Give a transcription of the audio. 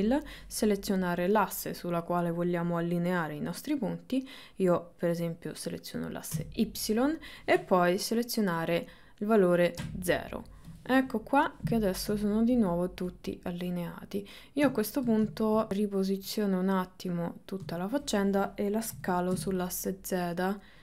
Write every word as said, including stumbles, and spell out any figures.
selezionare l'asse sulla quale vogliamo allineare i nostri punti. Io per esempio seleziono l'asse Y e poi selezionare il valore zero. Ecco qua che adesso sono di nuovo tutti allineati. Io a questo punto riposiziono un attimo tutta la faccenda e la scalo sull'asse Z,